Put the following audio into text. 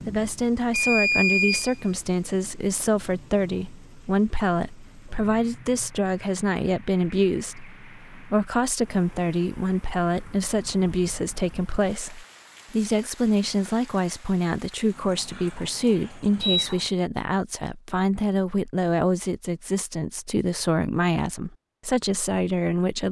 The best antisoric under these circumstances is sulfur 30, 1 pellet, provided this drug has not yet been abused, or causticum 30, 1 pellet, if such an abuse has taken place. These explanations likewise point out the true course to be pursued, in case we should at the outset find that a Whitlow owes its existence to the soric miasm, such as cider in which a